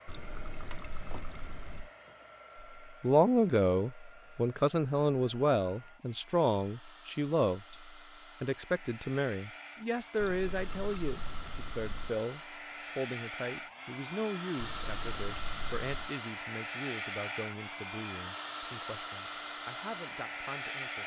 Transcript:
Long ago, when Cousin Helen was well and strong, she loved and expected to marry. "Yes, there is, I tell you," declared Phil, holding her tight. It was no use, after this, for Aunt Izzy to make rules about going into the blue room and questions. "I haven't got time to answer